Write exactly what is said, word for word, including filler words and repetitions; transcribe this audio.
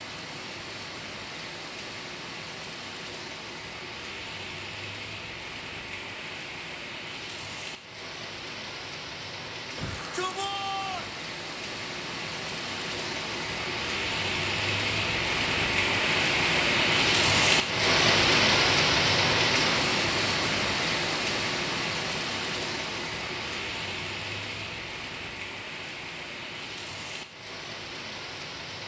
(no speech)